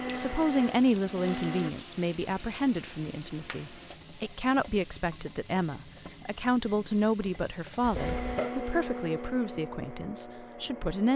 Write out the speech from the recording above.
Supposing any little inconvenience may be apprehended from the intimacy, it cannot be expected that Emma, accountable to nobody but her father, who perfectly approves the acquaintance, should put an end to it.